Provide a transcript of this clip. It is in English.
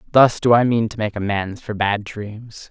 Thus do I mean to make amends for bad dreams.